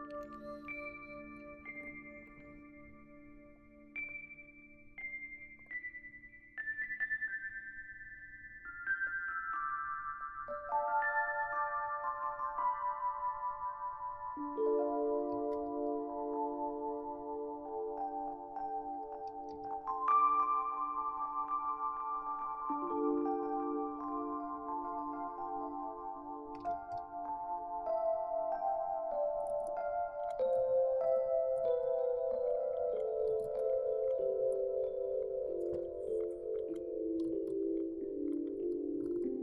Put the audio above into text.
(no speech)